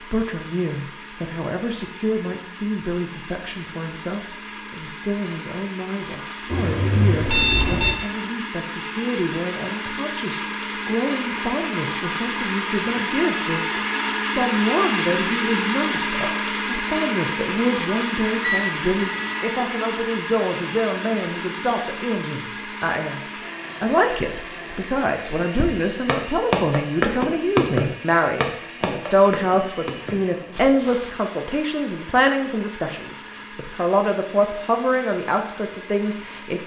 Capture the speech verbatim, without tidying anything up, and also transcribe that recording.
Bertram knew that however secure might seem Billy's affection for himself, it was still in his own mind a horrid fear lest underneath that security were an unconscious, growing fondness for something he could not give, for some one that he was not, a fondness that would one day cause Billy... "If I can open these doors, is there a man who can start the engines?" I asked. "I like it. Besides, when I'm doing this I'm not telephoning you to come and amuse me." Married, and the Stone house was the scene of endless consultations and plannings and discussions, with Carlotta the Fourth hovering on the outskirts of things in